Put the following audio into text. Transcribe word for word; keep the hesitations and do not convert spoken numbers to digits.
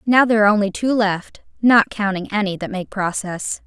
Now there are only two left, not counting any that make process.